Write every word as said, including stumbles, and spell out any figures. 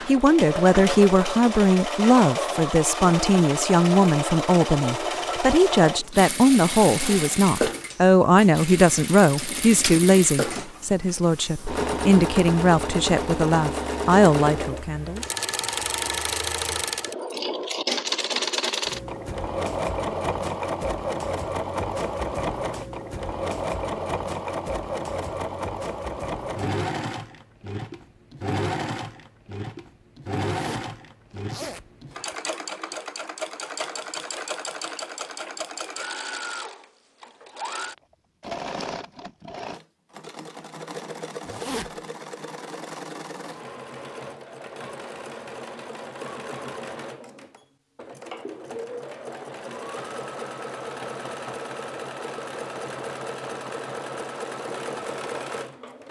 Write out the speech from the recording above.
He wondered whether he were harboring love for this spontaneous young woman from Albany, but he judged that on the whole he was not. "Oh, I know he doesn't row. He's too lazy," said his lordship, indicating Ralph Touchett with a laugh. "I'll light your candle."